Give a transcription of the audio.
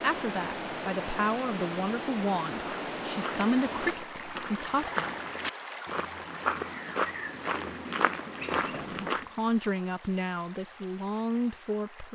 After that, by the power of the wonderful wand, she summoned a cricket and taught him, conjuring up now this longed-for